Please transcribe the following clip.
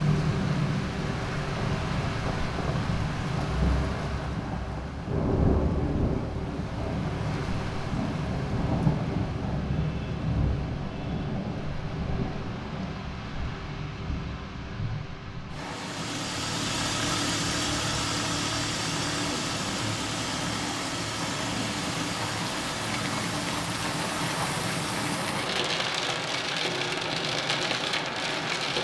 (no speech)